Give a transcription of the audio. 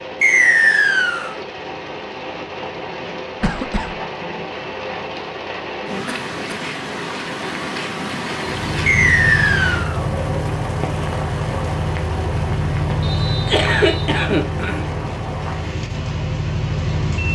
(no speech)